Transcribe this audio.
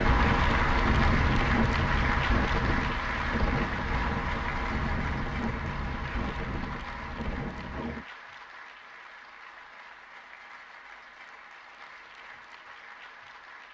(no speech)